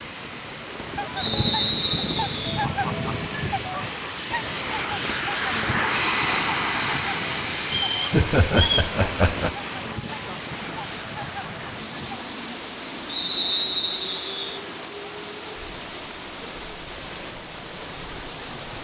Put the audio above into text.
(no speech)